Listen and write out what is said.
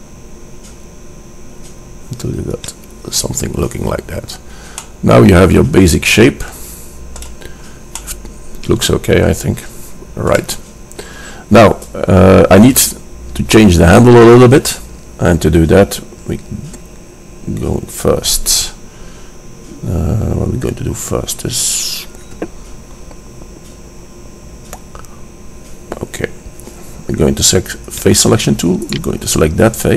until you got something looking like that. Now you have your basic shape. It looks okay, I think. Right. Now I need to change the handle a little bit, and to do that we're going first. What we're going to do first is okay. We're going to select face selection tool. We're going to select that face.